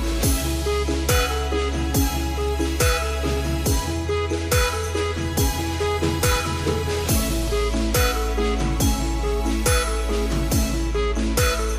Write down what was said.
(no speech)